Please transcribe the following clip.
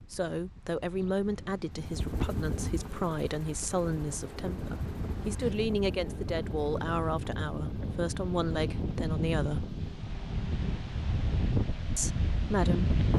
So, though every moment added to his repugnance, his pride, and his sullenness of temper, he stood leaning against the dead wall hour after hour, first on one leg, then on the other. "Madam,"